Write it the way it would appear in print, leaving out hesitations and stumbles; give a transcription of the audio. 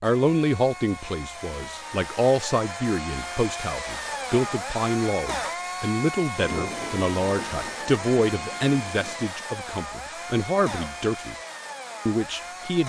Our lonely halting place was, like all Siberian post houses, built of pine logs, and little better than a large hut, devoid of any vestige of comfort, and horribly dirty, in which he had